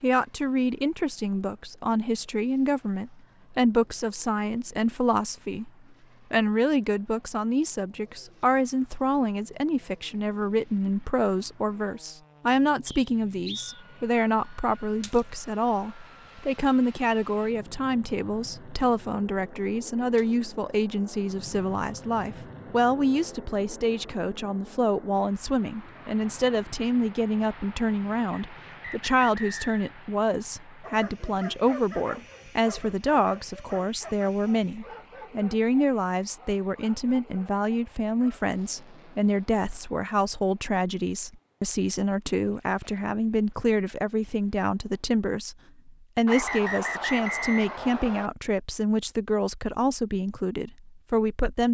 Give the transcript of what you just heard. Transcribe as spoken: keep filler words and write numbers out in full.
He ought to read interesting books on history and government, and books of science and philosophy, and really good books on these subjects are as enthralling as any fiction ever written in prose or verse. I am not speaking of these, for they are not properly books at all. They come in the category of timetables, telephone directories, and other useful agencies of civilized life. Well, we used to play stagecoach on the float while in swimming, and instead of tamely getting up and turning round, the child whose turn it was had to plunge overboard. As for the dogs, of course, there were many, and during their lives they were intimate and valued family friends, and their deaths were household tragedies, a season or two after having been cleared of everything down to the timbers, and this gave us the chance to make camping out trips in which the girls could also be included, for we put them